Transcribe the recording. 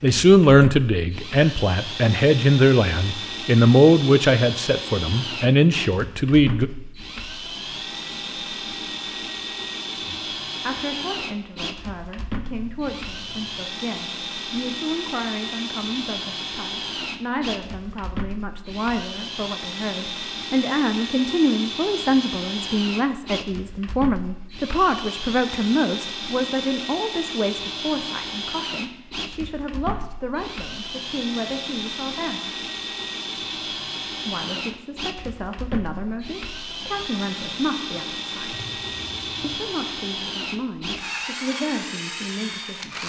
They soon learned to dig and plant and hedge in their land in the mode which I had set for them, and in short, to lead After a short interval, however, he came towards me and spoke again. Mutual inquiries on common subjects passed, neither of them probably much the wiser for what they heard, and Anne continuing fully sensible of his being less at ease than formerly. The part which provoked her most was that in all this waste of foresight and caution, she should have lost the right moment for seeing whether he saw them. Why was she to suspect herself of another motive? Captain Wentworth must be on her side. He so much pleased with his mind that she was very soon to make decisions